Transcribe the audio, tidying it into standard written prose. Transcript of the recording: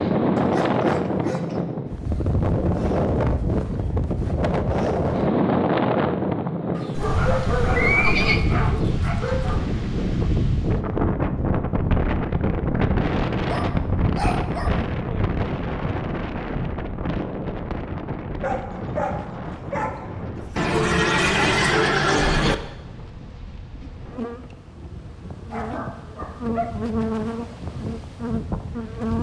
(no speech)